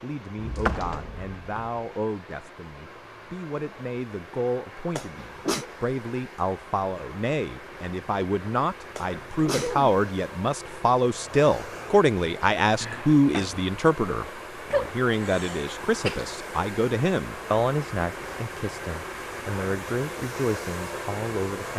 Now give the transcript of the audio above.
Lead me, O God, and thou, O destiny. Be what it may, the goal appointed me. Bravely I'll follow. Nay, and if I would not, I'd prove a coward, yet must follow still. Accordingly, I ask who is the interpreter. On hearing that it is Chrysippus, I go to him, fell on his neck, and kissed him. And there were great rejoicings all over the castle.